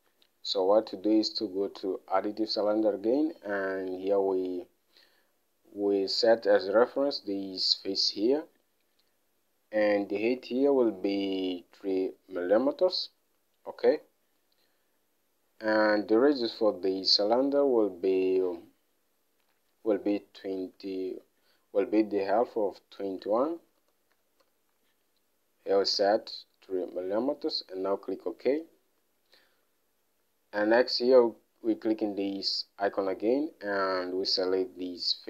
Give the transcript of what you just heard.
So what to do is to go to additive cylinder again, and here we set as reference this face here, and the height here will be 3 millimeters. Okay, and the radius for the cylinder will be the half of 21. Here we set 3 millimeters, and now click OK. And next here we click in this icon again, and we select this